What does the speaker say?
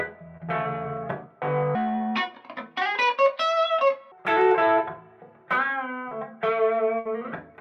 (no speech)